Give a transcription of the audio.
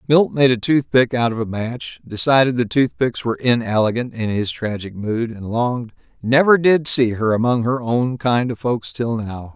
Milt made a toothpick out of a match, decided the toothpicks were inelegant in his tragic mood, and longed, never did see her among her own kind of folks till now.